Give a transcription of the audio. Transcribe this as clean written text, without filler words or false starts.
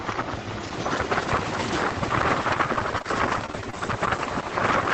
(no speech)